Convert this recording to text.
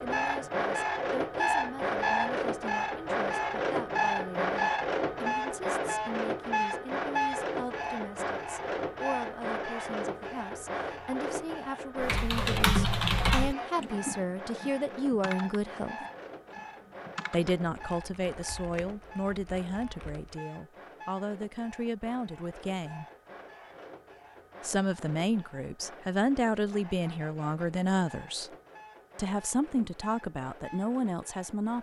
In the last place, there is a method of manifesting our interest without violating it, and consists in making these inquiries of domestics, or of other persons of the house, and of seeing afterwards when we produce, "I am happy, sir, to hear that you are in good health." They did not cultivate the soil, nor did they hunt a great deal, although the country abounded with game. Some of the main groups have undoubtedly been here longer than others. To have something to talk about that no one else has monopoly